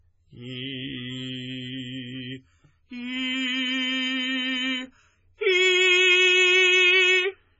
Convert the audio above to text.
(no speech)